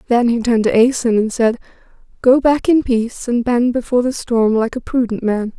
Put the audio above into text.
Then he turned to Aeson and said, "Go back in peace and bend before the storm like a prudent man.